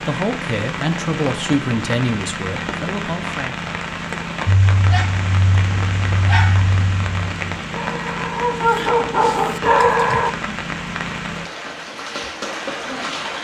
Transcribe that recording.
The whole care and trouble of superintending this work fell upon Frank.